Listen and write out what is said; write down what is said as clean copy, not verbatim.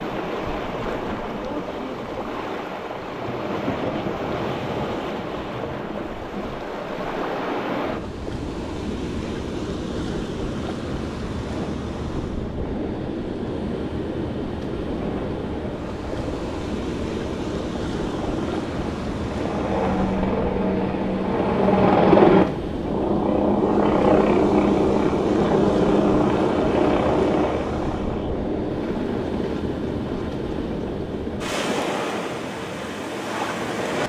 (no speech)